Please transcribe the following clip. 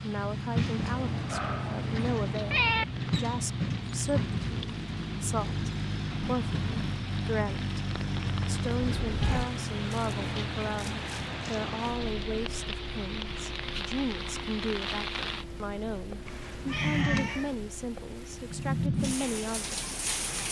malachite and alabaster of no avail, jasper, serpentine, salt, porphyry, granite, stones from chaos and marble from Polaris, they're all a waste of pains. Genius can do without them. Mine own, compounded of many simples, extracted from many objects.